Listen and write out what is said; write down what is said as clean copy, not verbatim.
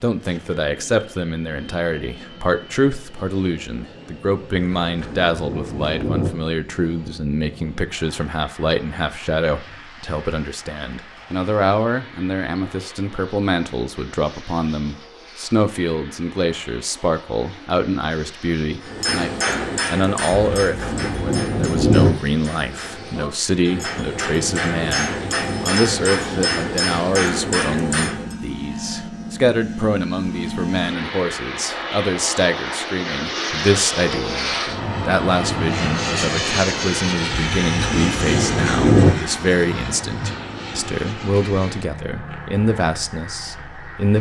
Don't think that I accept them in their entirety. Part truth, part illusion. The groping mind dazzled with light of unfamiliar truths and making pictures from half light and half shadow to help it understand. Another hour, and their amethyst and purple mantles would drop upon them. Snowfields and glaciers sparkle out in irised beauty. And on all Earth, there was no green life, no city, no trace of man. On this Earth that had been ours were only these. Scattered prone among these were men and horses. Others staggered, screaming. This I do. That last vision was of a cataclysm that is beginning we face now, this very instant. Will dwell together in the vastness,